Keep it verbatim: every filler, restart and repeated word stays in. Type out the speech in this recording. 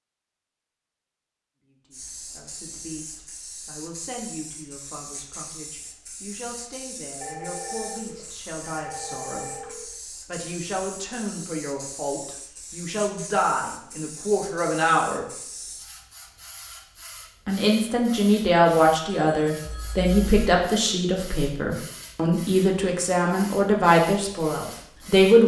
Beauty, blessed beast, I will send you to your father's cottage. You shall stay there, and your poor beast shall die of sorrow. But you shall atone for your fault. You shall die in a quarter of an hour. An instant Jimmie Dale watched the other. Then he picked up the sheet of paper, either to examine or divide their spoil. They would